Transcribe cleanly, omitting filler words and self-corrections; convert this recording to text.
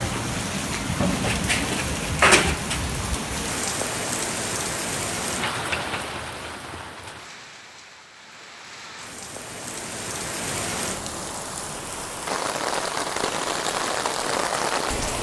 (no speech)